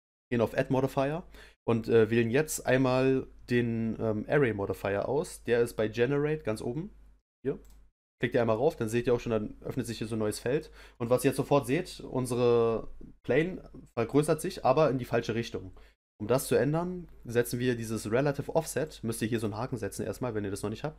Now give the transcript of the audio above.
gehen auf Add Modifier und wählen jetzt einmal den Array Modifier aus. Der ist bei Generate ganz oben. Hier. Klickt ihr einmal rauf, dann seht ihr auch schon, dann öffnet sich hier so ein neues Feld. Und was ihr jetzt sofort seht, unsere Plane vergrößert sich, aber in die falsche Richtung. Um das zu ändern, setzen wir dieses Relative Offset, müsst ihr hier so einen Haken setzen erstmal, wenn ihr das noch nicht habt.